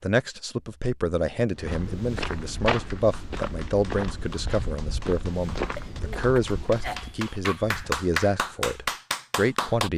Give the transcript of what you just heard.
The next slip of paper that I handed to him administered the smartest rebuff that my dull brains could discover on the spur of the moment. The Cur's request to keep his advice till he has asked for it. Great quantities